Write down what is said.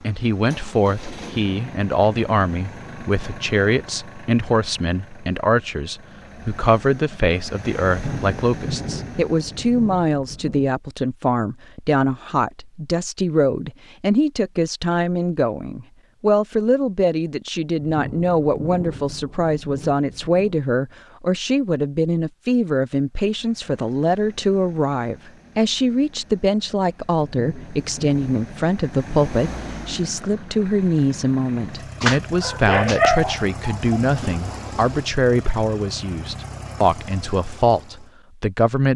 And he went forth, he and all the army, with chariots and horsemen and archers, who covered the face of the earth like locusts. It was 2 miles to the Appleton farm, down a hot, dusty road, and he took his time in going. Well, for little Betty, that she did not know what wonderful surprise was on its way to her, or she would have been in a fever of impatience for the letter to arrive. As she reached the bench-like altar, extending in front of the pulpit, she slipped to her knees a moment. When it was found that treachery could do nothing, arbitrary power was used. Lock into a fault. The government